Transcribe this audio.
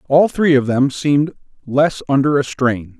All three of them seemed less under a strain.